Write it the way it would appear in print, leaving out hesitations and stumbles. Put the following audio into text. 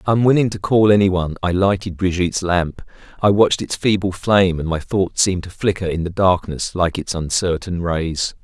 Unwilling to call anyone, I lighted Brigitte's lamp. I watched its feeble flame and my thoughts seemed to flicker in the darkness like its uncertain rays.